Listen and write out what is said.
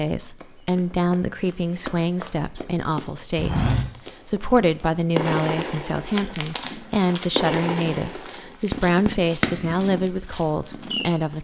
and down the creeping swaying steps in awful state, supported by the new valet from Southampton and the shuddering native, whose brown face was now livid with cold and of the